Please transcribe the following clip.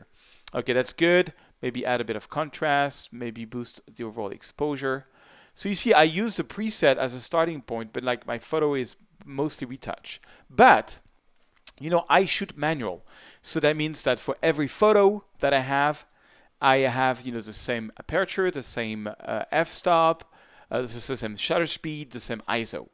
Okay, that's good. Maybe add a bit of contrast, maybe boost the overall exposure. So you see, I use the preset as a starting point, but like my photo is mostly retouch. But, you know, I shoot manual. So that means that for every photo that I have, you know, the same aperture, the same f-stop, the same shutter speed, the same ISO.